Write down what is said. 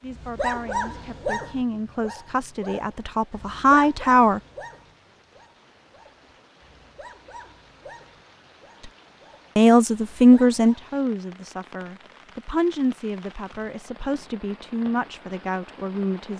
These barbarians kept their king in close custody at the top of a high tower. Nails of the fingers and toes of the sufferer. The pungency of the pepper is supposed to be too much for the gout or rheumatism.